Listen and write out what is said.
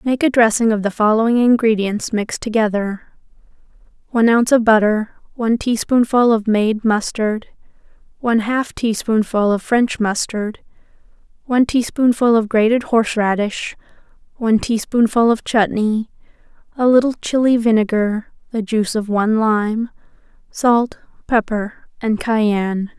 Make a dressing of the following ingredients mixed together: 1 ounce of butter, 1 teaspoonful of made mustard, 1/2 teaspoonful of French mustard, 1 teaspoonful of grated horseradish, 1 teaspoonful of chutney, a little chili vinegar, the juice of 1 lime, salt, pepper, and cayenne.